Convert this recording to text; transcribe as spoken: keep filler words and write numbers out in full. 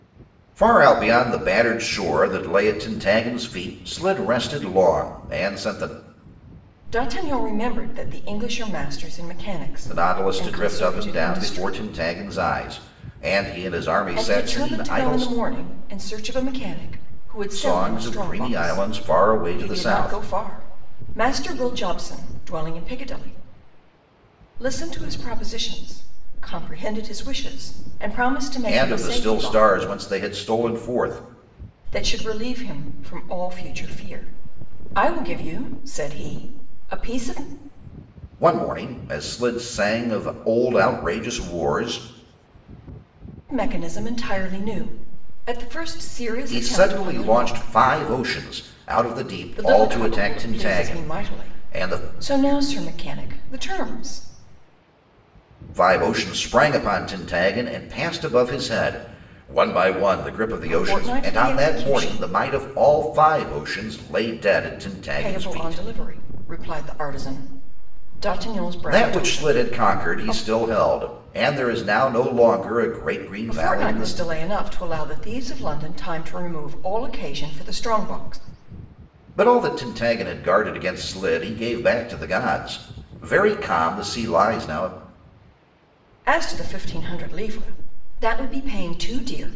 Far out beyond the battered shore that lay at Tintaggon's feet, Slid rested long and sent the... D'Artagnan remembered that the English are masters in mechanics. The Nautilus to drift up and down industry. before Tintaggon's eyes, and he and his army and sat singing idles in the morning in search of a mechanic who would sell songs of dreamy box. islands far away to he the did south. Not go far. Master Will Jobson, dwelling in Piccadilly, listened to his propositions, comprehended his wishes, and promised to make and him of the still stars whence they had stolen forth, that should relieve him from all future fear. I will give you, said he, a piece of... One morning, as Slid sang of old outrageous wars, mechanism entirely new. At the first serious he suddenly launched five oceans out of the deep, the all to attack Tintaggon. And the... So now, Sir Mechanic, the terms. Five oceans sprang upon Tintaggon and passed above his head, one by one, the grip of the oceans, and on that morning the might of all five oceans lay dead at Tintaggon's feet. Payable on delivery, replied the artisan. D'Artagnan's brow. That which Slid had conquered he oh. still held, and there is now no longer a great green a valley. A fortnight was delay enough to allow the thieves of London time to remove all occasion for the strongbox. But all that Tintaggon had guarded against Slid he gave back to the gods. Very calm the sea lies now. As to the fifteen hundred livres, that would be paying too dear